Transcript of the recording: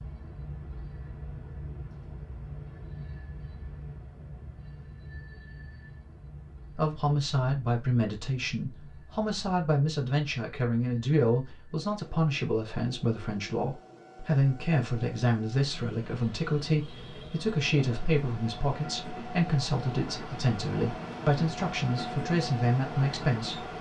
Of homicide by premeditation. Homicide by misadventure occurring in a duel was not a punishable offence by the French law. Having carefully examined this relic of antiquity, he took a sheet of paper from his pockets and consulted it attentively, wrote instructions for tracing them at my expense,